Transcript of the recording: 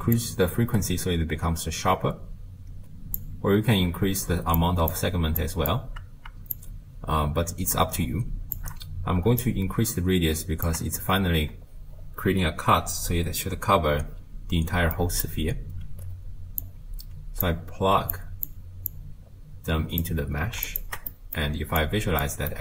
decrease the frequency so it becomes sharper, or you can increase the amount of segment as well, but it's up to you. I'm going to increase the radius because it's finally creating a cut, so it should cover the entire whole sphere. So I plug them into the mesh, and if I visualize that